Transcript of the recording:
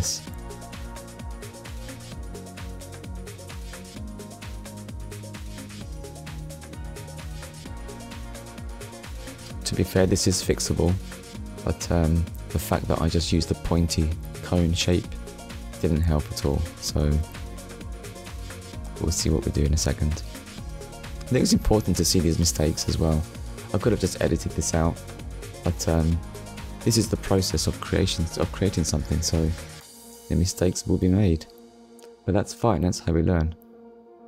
To be fair, this is fixable, but the fact that I just used the pointy cone shape didn't help at all, so we'll see what we do in a second. I think it's important to see these mistakes as well. I could have just edited this out, but this is the process of creating something, so the mistakes will be made. But that's fine, that's how we learn.